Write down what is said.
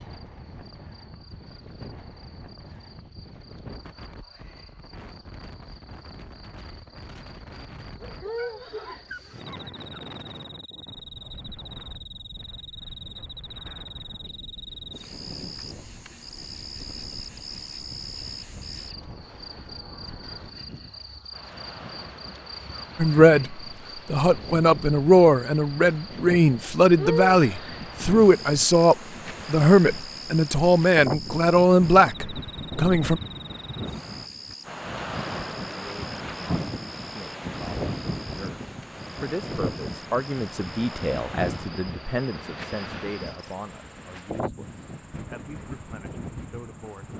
turned red. The hut went up in a roar, and a red rain flooded the valley. Through it I saw the hermit and a tall man clad all in black, coming from... For this purpose, arguments of detail as to the dependence of sense data upon us are useless. At least replenished, stowed aboard.